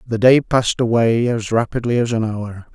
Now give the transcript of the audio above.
The day passed away as rapidly as an hour.